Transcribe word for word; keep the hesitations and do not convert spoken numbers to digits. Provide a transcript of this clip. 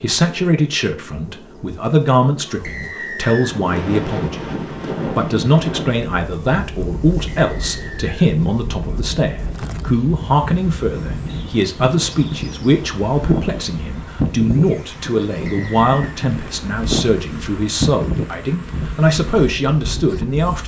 His saturated shirt front, with other garments dripping, tells why the apology, but does not explain either that or aught else to him on the top of the stair, who, hearkening further, hears other speeches which, while perplexing him, do naught to allay the wild tempest now surging through his soul. Riding, and I suppose she understood in the afternoon.